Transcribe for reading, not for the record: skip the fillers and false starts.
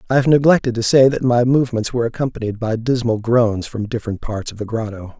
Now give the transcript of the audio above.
I have neglected to say that my movements were accompanied by dismal groans from different parts of the grotto.